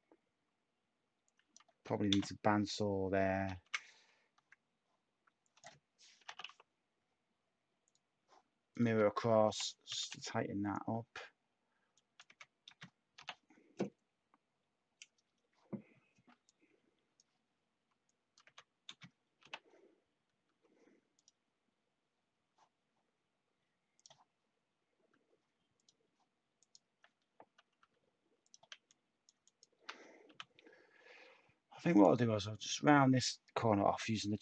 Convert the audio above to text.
Probably needs a bandsaw there. Mirror across, just to tighten that up. I think what I'll do is I'll just round this corner off using the